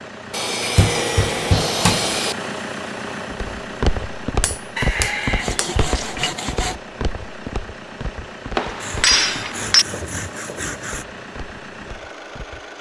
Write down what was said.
(no speech)